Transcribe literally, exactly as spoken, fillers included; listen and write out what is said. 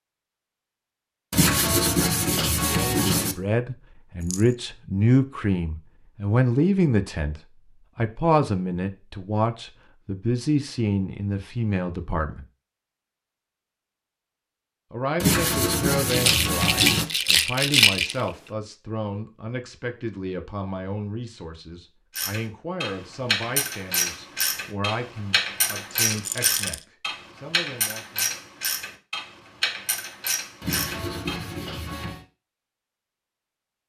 bread and rich new cream, and when leaving the tent, I pause a minute to watch the busy scene in the female department. Arriving at the caravan garage and finding myself thus thrown unexpectedly upon my own resources, I inquire of some bystanders where I can obtain X-Neck. Some of them walking.